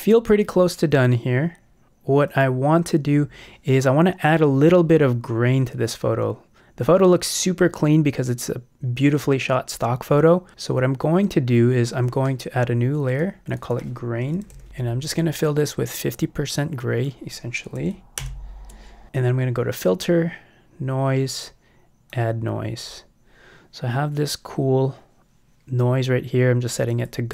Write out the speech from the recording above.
feel pretty close to done here. What I want to do is I want to add a little bit of grain to this photo. The photo looks super clean because it's a beautifully shot stock photo. So what I'm going to do is I'm going to add a new layer. I'm going to call it grain. And I'm just going to fill this with 50% gray, essentially. And then I'm going to go to filter, noise, add noise. So I have this cool noise right here. I'm just setting it to